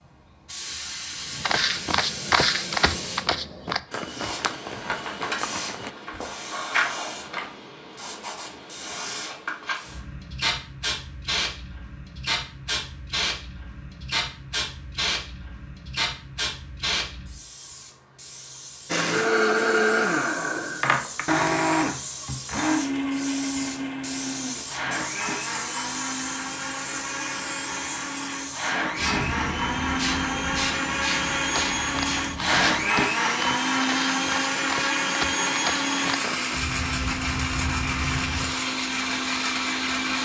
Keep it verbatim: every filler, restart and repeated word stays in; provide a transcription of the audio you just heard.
(no speech)